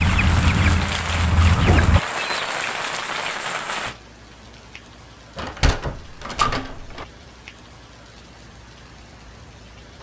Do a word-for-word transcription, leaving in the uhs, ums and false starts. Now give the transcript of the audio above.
(no speech)